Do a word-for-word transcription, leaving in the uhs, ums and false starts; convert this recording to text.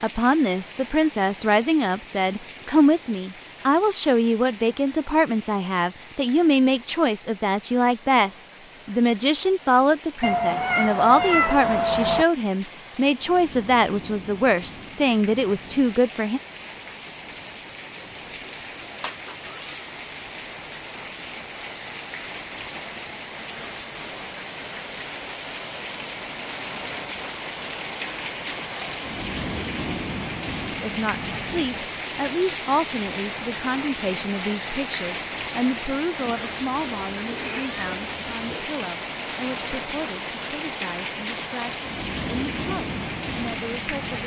Upon this the princess, rising up, said, "Come with me. I will show you what vacant apartments I have, that you may make choice of that you like best." The magician followed the princess, and of all the apartments she showed him, made choice of that which was the worst, saying that it was too good for him. If not to sleep, at least alternately to the contemplation of these pictures, and the perusal of a small volume which had been found upon the pillow, and which purported to criticise and distract him in his health, and as a research of